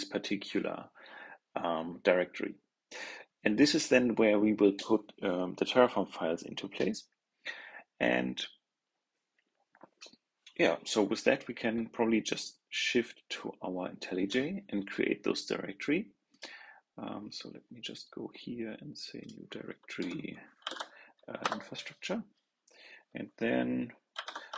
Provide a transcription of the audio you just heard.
particular directory. And this is then where we will put the Terraform files into place. And yeah, so with that, we can probably just shift to our IntelliJ and create those directory. So let me just go here and say new directory infrastructure. And then